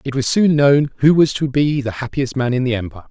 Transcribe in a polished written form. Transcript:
It was soon known who was to be the happiest man in the empire.